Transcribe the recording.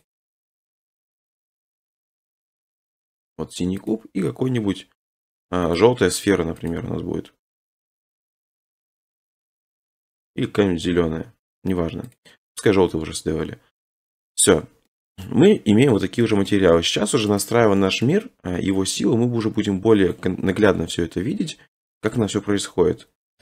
Вот синий куб и какой-нибудь желтая сфера, например, у нас будет. И какая-нибудь зеленая. Неважно. Пускай желтый уже сделали. Все. Мы имеем вот такие уже материалы. Сейчас уже настраивая наш мир, его силу, мы уже будем более наглядно все это видеть, как у нас все происходит.